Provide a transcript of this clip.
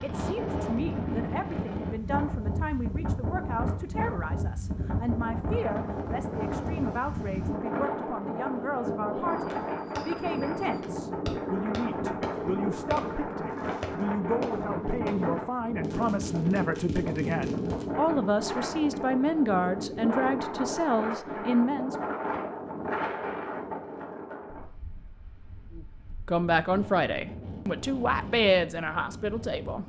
It seemed to me that everything had been done from the time we reached the workhouse to terrorize us, and my fear, lest the extreme of outrage would be worked upon the young girls of our party, became intense. Will you eat? Will you stop picketing? Will you go without paying your fine and promise never to picket again? All of us were seized by men guards and dragged to cells in men's... Come back on Friday with 2 white beds and a hospital table.